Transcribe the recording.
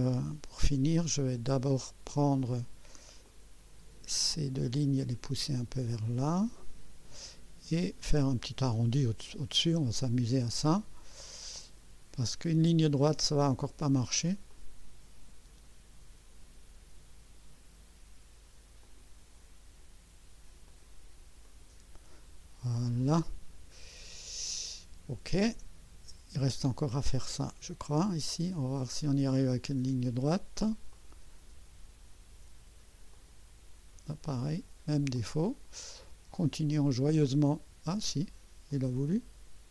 Pour finir, je vais d'abord prendre ces deux lignes et les pousser un peu vers là et faire un petit arrondi au-dessus. On va s'amuser à ça parce qu'une ligne droite ça va encore pas marcher. Voilà. Ok. Il reste encore à faire ça, je crois, ici. On va voir si on y arrive avec une ligne droite. Là, pareil, même défaut. Continuons joyeusement. Ah si, il a voulu.